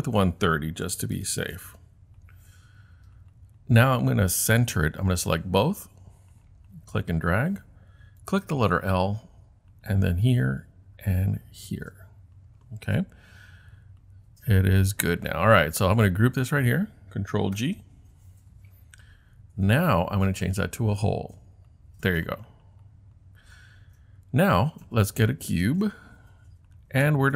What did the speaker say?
130 just to be safe. Now I'm going to center it. I'm going to select both, click and drag, click the letter L, and then here and here. Okay, it is good now. All right, so I'm going to group this right here, Control G. Now I'm going to change that to a hole. There you go. Now let's get a cube, and we're